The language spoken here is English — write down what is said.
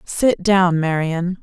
Sit down, Marion.